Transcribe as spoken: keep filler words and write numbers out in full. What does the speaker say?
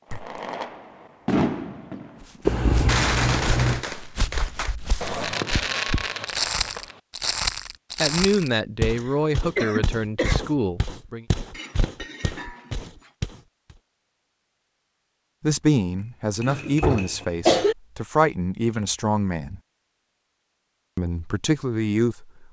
At noon that day, Roy Hooker returned to school, bringing... This being has enough evil in his face to frighten even a strong man, and particularly youth